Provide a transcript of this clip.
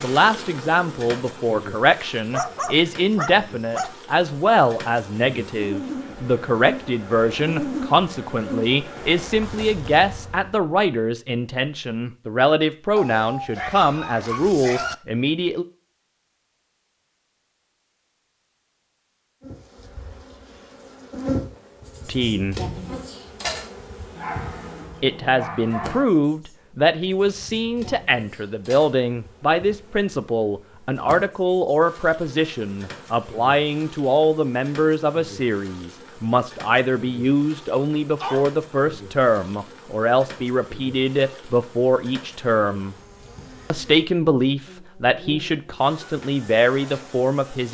The last example before correction is indefinite as well as negative. The corrected version, consequently, is simply a guess at the writer's intention. The relative pronoun should come, as a rule, immediately. It has been proved that he was seen to enter the building. By this principle, an article or a preposition applying to all the members of a series must either be used only before the first term, or else be repeated before each term. A mistaken belief that he should constantly vary the form of his